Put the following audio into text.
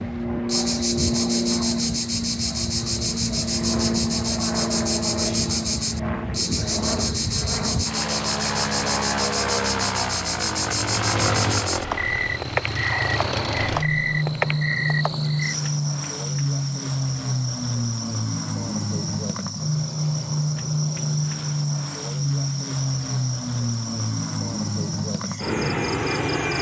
(no speech)